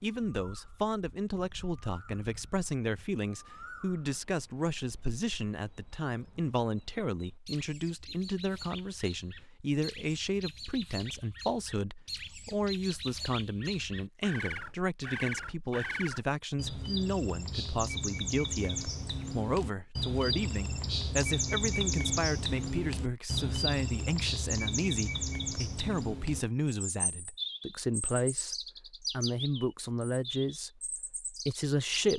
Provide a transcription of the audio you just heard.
Even those fond of intellectual talk and of expressing their feelings, who discussed Russia's position at the time, involuntarily introduced into their conversation either a shade of pretense and falsehood, or useless condemnation and anger directed against people accused of actions no one could possibly be guilty of. Moreover, toward evening, as if everything conspired to make Petersburg society anxious and uneasy, a terrible piece of news was added. Books in place, and the hymn books on the ledges. It is a ship